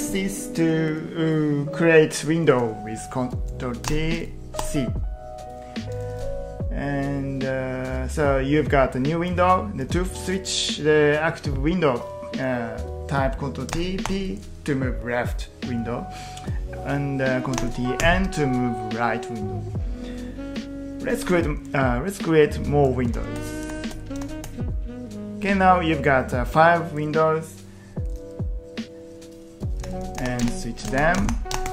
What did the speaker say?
is to create window with Ctrl+T+C. And so you've got a new window. To switch the active window, type Ctrl+T+P to move left window, and Ctrl+T+N to move right window. Let's create more windows. Okay, now you've got 5 windows, and switch them.